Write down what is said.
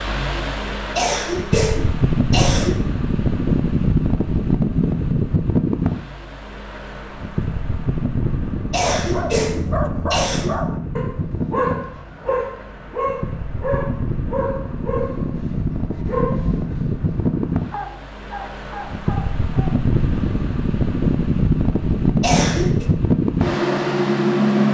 (no speech)